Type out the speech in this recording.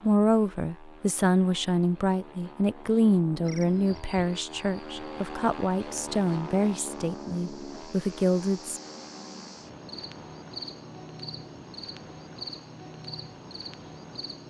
Moreover, the sun was shining brightly, and it gleamed over a new parish church of cut white stone, very stately, with a gilded